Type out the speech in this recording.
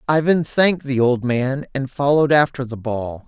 Ivan thanked the old man and followed after the ball.